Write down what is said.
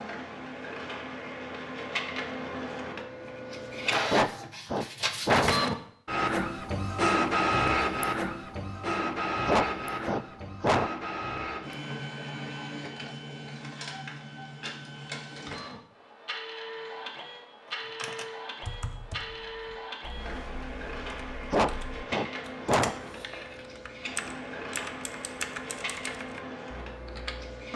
(no speech)